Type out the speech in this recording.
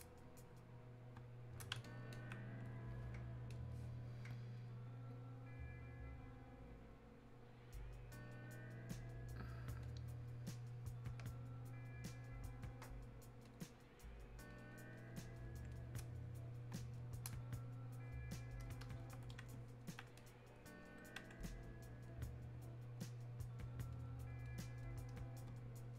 (no speech)